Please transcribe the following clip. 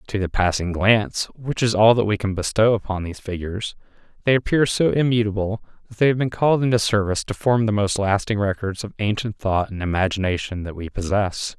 To the passing glance, which is all that we can bestow upon these figures, they appear so immutable that they have been called into service to form the most lasting records of ancient thought and imagination that we possess.